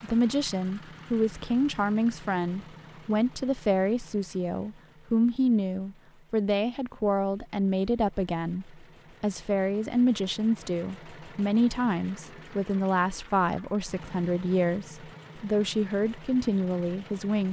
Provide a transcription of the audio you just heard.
The magician, who was King Charming's friend, went to the fairy Soussio, whom he knew, for they had quarreled and made it up again, as fairies and magicians do, many times within the last 500 or 600 years, though she heard continually his wings